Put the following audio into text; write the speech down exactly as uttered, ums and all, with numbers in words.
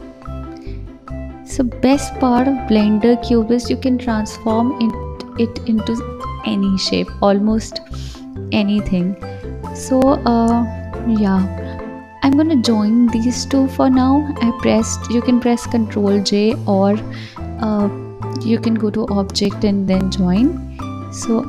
So best part of Blender Cubist, you can transform it into any shape, almost anything. So uh, yeah, I'm gonna join these two for now. I pressed, you can press Control J, or uh, you can go to Object and then Join. So